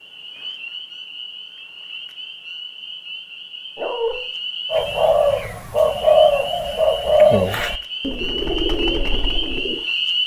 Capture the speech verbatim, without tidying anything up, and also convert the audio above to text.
Oh.